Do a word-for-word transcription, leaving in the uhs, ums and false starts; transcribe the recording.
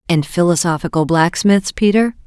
And philosophical blacksmiths, Peter?